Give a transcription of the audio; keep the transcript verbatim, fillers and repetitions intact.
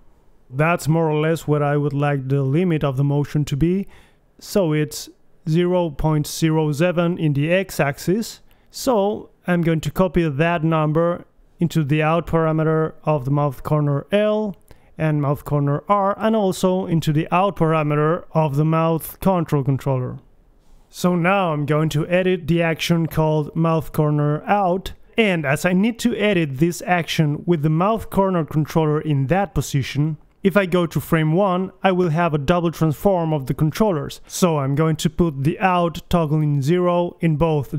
That's more or less what I would like the limit of the motion to be. So it's zero point zero seven in the x-axis. So I'm going to copy that number into the out parameter of the mouth corner L and mouth corner R, and also into the out parameter of the mouth control controller. So now I'm going to edit the action called mouth corner out, and as I need to edit this action with the mouth corner controller in that position, if I go to frame one, I will have a double transform of the controllers. So I'm going to put the out toggle in zero in both